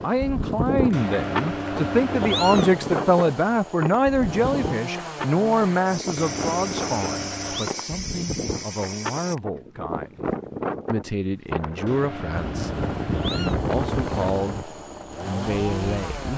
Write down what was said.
I incline, then, to think that the objects that fell at Bath were neither jellyfish nor masses of frog spawn, but something of a larval kind, imitated in Jura, France, and also called Baillet.